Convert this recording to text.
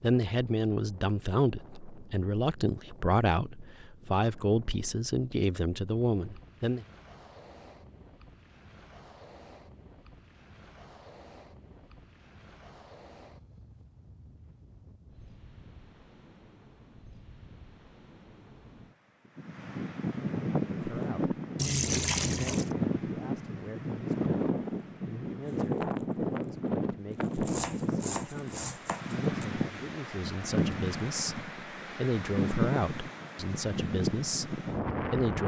Then the headman was dumbfounded, and reluctantly brought out 5 gold pieces and gave them to the woman. In such a business, and they drove her out.